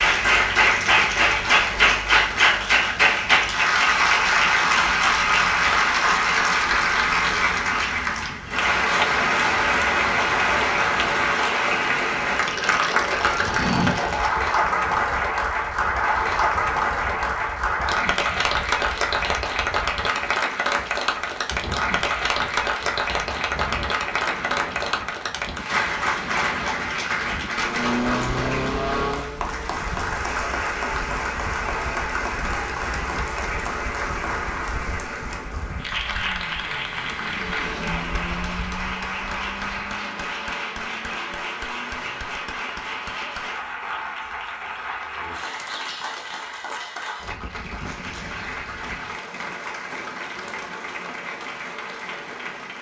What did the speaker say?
(no speech)